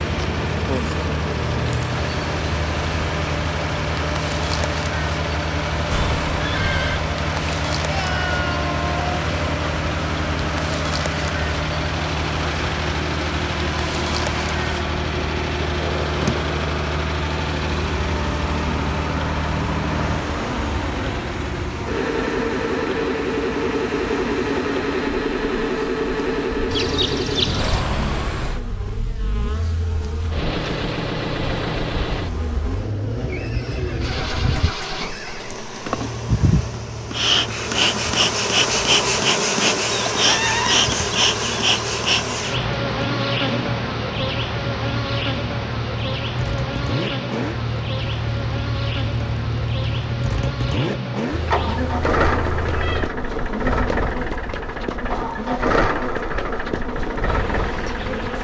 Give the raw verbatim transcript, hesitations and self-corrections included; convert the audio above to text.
Uf.